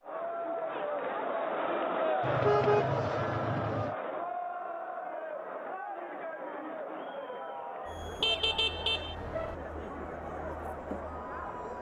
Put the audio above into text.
(no speech)